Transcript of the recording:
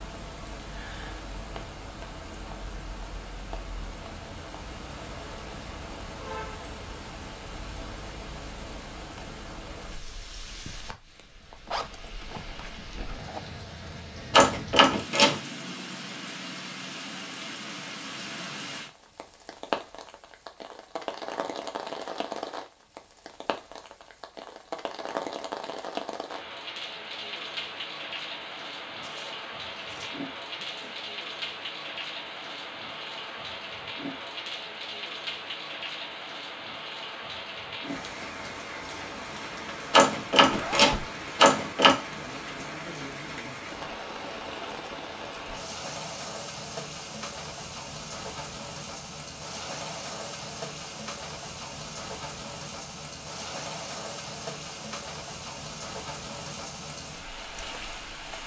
(no speech)